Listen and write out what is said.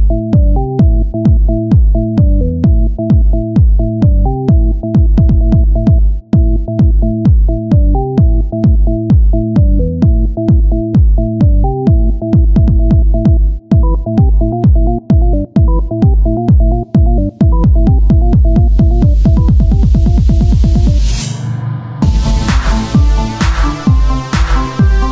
(no speech)